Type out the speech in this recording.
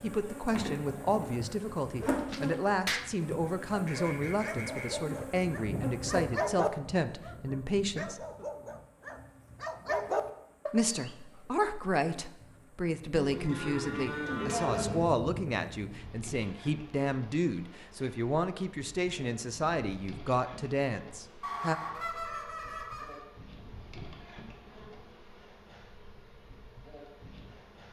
He put the question with obvious difficulty, and at last seemed to overcome his own reluctance with a sort of angry and excited self-contempt and impatience. Mr. Arkwright, breathed Billy confusedly. I saw a squaw looking at you and saying, "Heap damn dude, so if you want to keep your station in society, you've got to dance."